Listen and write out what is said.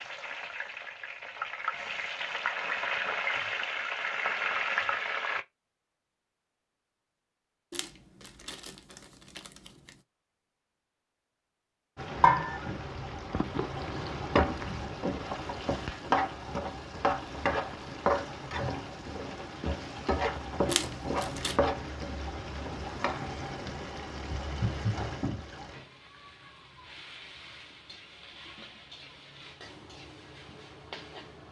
(no speech)